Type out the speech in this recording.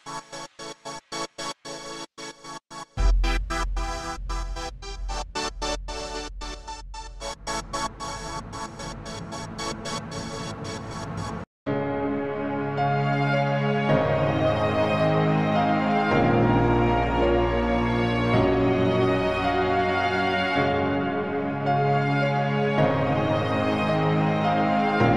(no speech)